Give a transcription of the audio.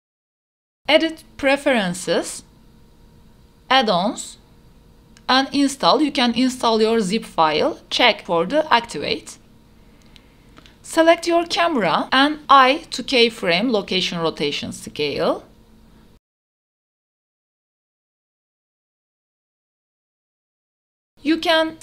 Edit preferences, add-ons, and install. You can install your zip file. Check for the activate. Select your camera and I to keyframe location rotation scale. You can